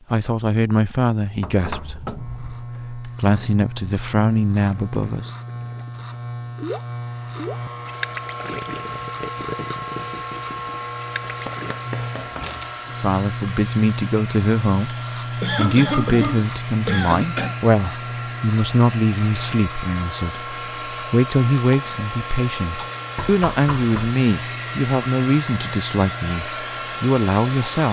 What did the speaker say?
"I thought I heard my father," he gasped, glancing up to the frowning nab above us. "Father forbids me to go to her home, and you forbid her to come to mine? Well, you must not leave him sleep," I answered. "Wait till he wakes and be patient. You are not angry with me. You have no reason to dislike me. You allow yourself